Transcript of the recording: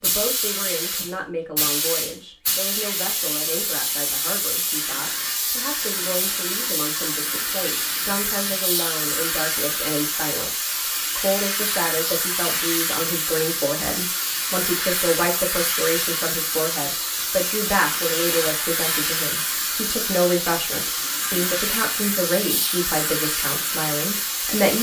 The boat they were in could not make a long voyage. There was no vessel at anchor outside the harbor, he thought. Perhaps they were going to leave him on some distant point. Downtime was alone in darkness and silence. Cold as the shadows as he felt breeze on his burning forehead. Monte Cristo wiped the perspiration from his forehead, but drew back when a waiter was presented to him. He took no refreshment. Seems that the captain's a rage, replied the Viscount, smiling, and that you